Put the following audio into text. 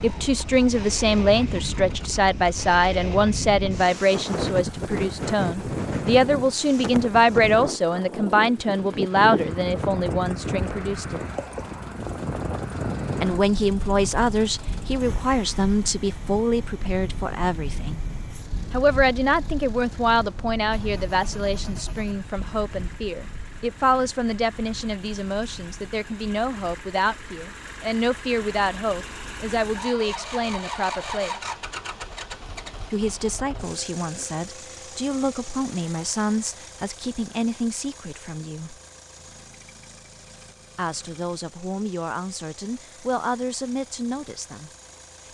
If two strings of the same length are stretched side by side and one set in vibration so as to produce tone, the other will soon begin to vibrate also, and the combined tone will be louder than if only one string produced it. And when he employs others, he requires them to be fully prepared for everything. However, I do not think it worthwhile to point out here the vacillations springing from hope and fear. It follows from the definition of these emotions that there can be no hope without fear, and no fear without hope, as I will duly explain in the proper place. To his disciples he once said, "Do you look upon me, my sons, as keeping anything secret from you? As to those of whom you are uncertain, will others omit to notice them?